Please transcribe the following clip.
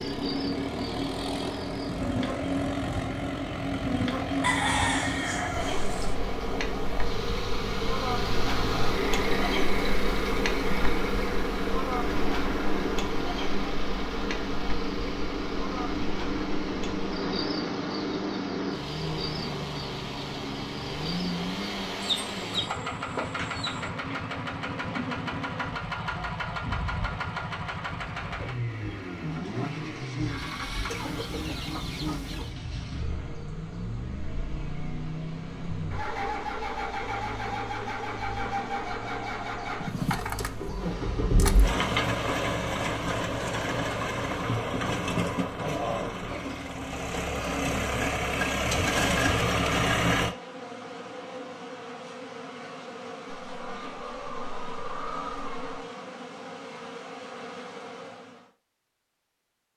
(no speech)